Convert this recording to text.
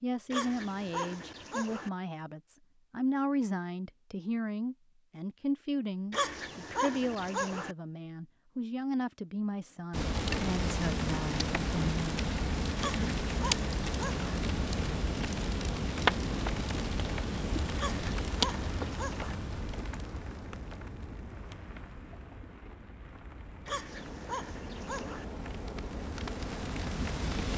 Yes, even at my age, and with my habits, I'm now resigned to hearing and confuting the trivial arguments of a man who's young enough to be my son. That is how proud I